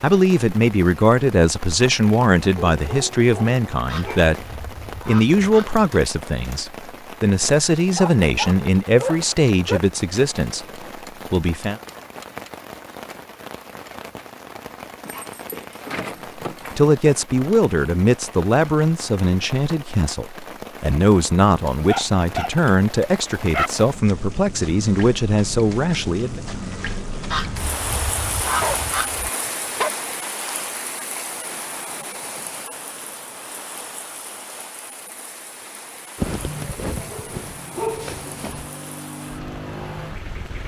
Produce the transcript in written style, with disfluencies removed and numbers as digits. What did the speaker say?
I believe it may be regarded as a position warranted by the history of mankind that, in the usual progress of things, the necessities of a nation in every stage of its existence will be found. Till it gets bewildered amidst the labyrinths of an enchanted castle, and knows not on which side to turn to extricate itself from the perplexities into which it has so rashly advanced.